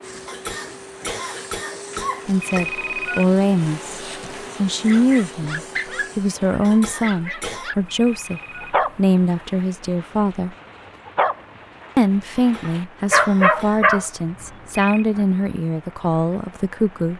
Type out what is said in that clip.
and said, Oremus, and she knew him. He was her own son, or Joseph, named after his dear father. Then, faintly, as from a far distance, sounded in her ear the call of the cuckoo.